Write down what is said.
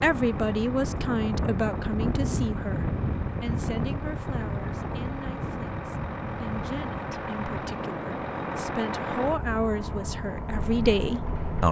Everybody was kind about coming to see her, and sending her flowers and nice things, and Janet, in particular, spent whole hours with her every day.